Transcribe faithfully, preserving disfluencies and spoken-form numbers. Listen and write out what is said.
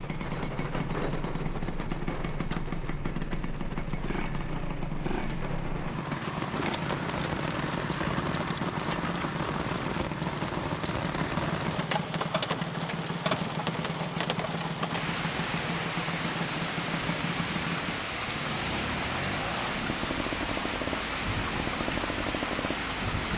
(no speech)